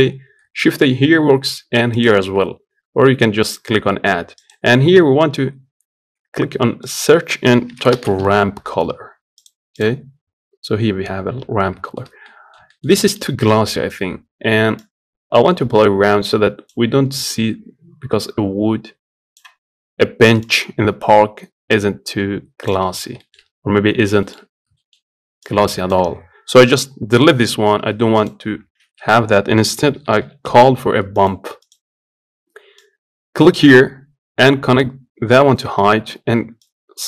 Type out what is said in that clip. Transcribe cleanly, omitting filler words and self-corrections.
Shift A here works, and here as well, or you can just click on add. And here we want to click on search and type ramp color. Okay, so here we have a ramp color. This is too glossy, I think, and I want to play around so that we don't see, because a bench in the park isn't too glossy, or maybe isn't glossy at all. So I just delete this one. I don't want to have that, and instead I call for a bump. Click here and connect that one to height and